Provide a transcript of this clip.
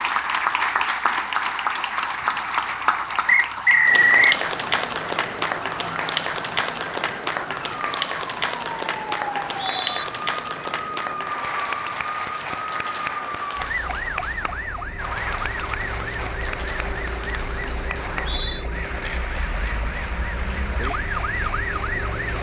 (no speech)